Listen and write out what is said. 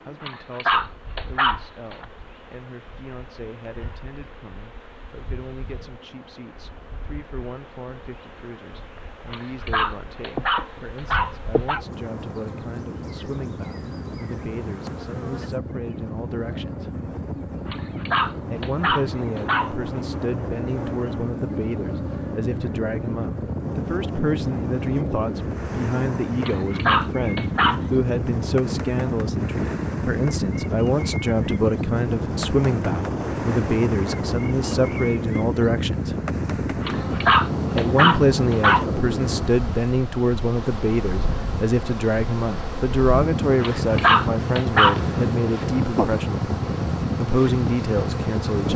husband tells her, Elise L., and her fiancé had intended coming, but could only get some cheap seats, 3 for 1 450 cruisers, and these they would not take. For instance, I once dreamt about a kind of swimming bath, where the bathers suddenly separated in all directions. At one place on the edge, a person stood bending towards one of the bathers, as if to drag him up. The first person in the dream thoughts behind the ego was my friend, who had been so scandalously treated. For instance, I once dreamt about a kind of swimming bath, where the bathers suddenly separated in all directions. At one place on the edge, a person stood bending towards one of the bathers, as if to drag him up. The derogatory reception of my friend's work had made a deep impression on me. Opposing details cancel each other.